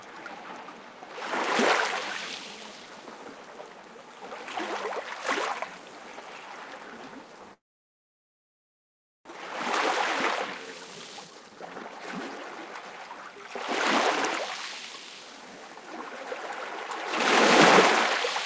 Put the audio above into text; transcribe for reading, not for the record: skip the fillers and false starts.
(no speech)